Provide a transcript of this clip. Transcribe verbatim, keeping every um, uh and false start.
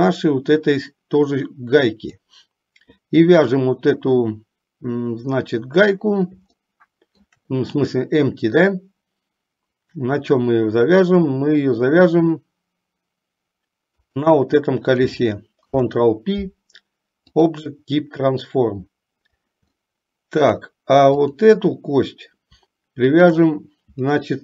нашей вот этой тоже гайки. И вяжем вот эту, значит, гайку, ну, в смысле empty, да? На чем мы ее завяжем? Мы ее завяжем на вот этом колесе. контрол пи, Object Type Transform. Так, а вот эту кость привяжем, значит,